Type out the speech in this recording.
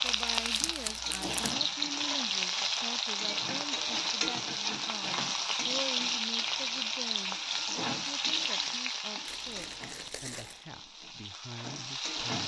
So by ideas, I do not mean images. Thoughts are turned to the back of the heart, pouring beneath the brain, without looking for peace of spirit. And the hat behind his head.